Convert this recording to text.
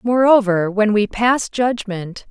Moreover, when we pass judgment,